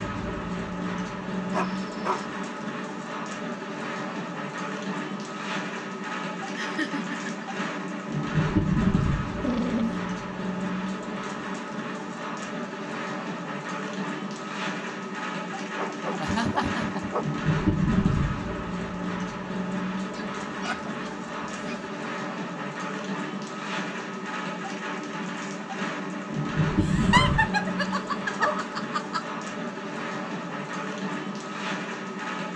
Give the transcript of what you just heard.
(no speech)